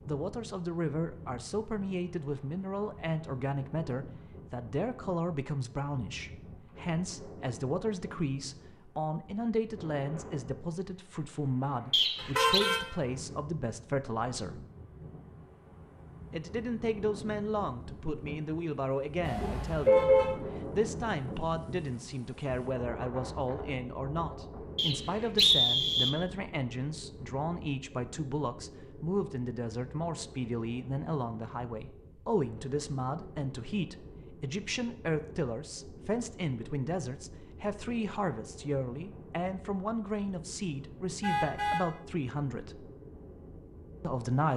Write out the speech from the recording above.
The waters of the river are so permeated with mineral and organic matter that their color becomes brownish. Hence, as the waters decrease, on inundated lands is deposited fruitful mud, which takes the place of the best fertilizer. It didn't take those men long to put me in the wheelbarrow again, I tell you. This time Pod didn't seem to care whether I was all in or not. In spite of the sand, the military engines, drawn each by 2 bullocks, moved in the desert more speedily than along the highway. Owing to this mud and to heat, Egyptian earth tillers, fenced in between deserts, have 3 harvests yearly, and from 1 grain of seed receive back about 300. Of the Nile